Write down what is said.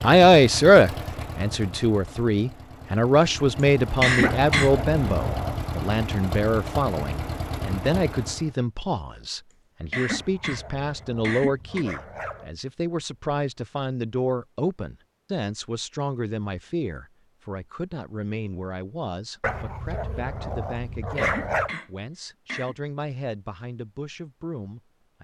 "Aye, aye, sir," answered 2 or 3, and a rush was made upon the Admiral Benbow, the lantern-bearer following, and then I could see them pause, and hear speeches passed in a lower key, as if they were surprised to find the door open. Sense was stronger than my fear, for I could not remain where I was, but crept back to the bank again, whence, sheltering my head behind a bush of broom,